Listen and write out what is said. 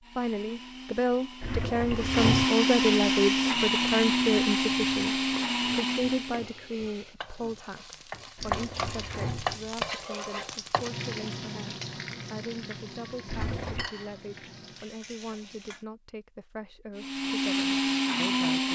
Finally, the bill, declaring the sums already levied for the current year insufficient, concluded by decreeing a poll tax on each subject throughout the kingdom of 4 shillings per head, adding that a double tax was to be levied on every one who did not take the fresh oath to govern.